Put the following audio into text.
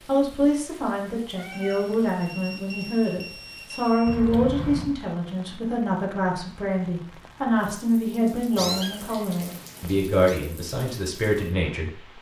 I was pleased to find that Jack knew a good argument when he heard it, so I rewarded his intelligence with another glass of brandy, and asked him if he had been long in the colony. Be a guardian, besides the spirited nature,